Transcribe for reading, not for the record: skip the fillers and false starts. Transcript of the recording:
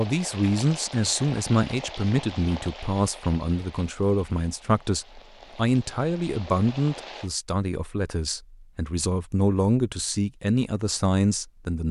For these reasons, as soon as my age permitted me to pass from under the control of my instructors, I entirely abandoned the study of letters and resolved no longer to seek any other science than the